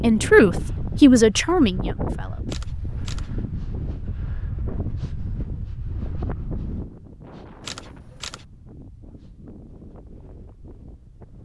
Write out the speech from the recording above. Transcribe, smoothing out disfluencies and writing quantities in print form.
In truth, he was a charming young fellow.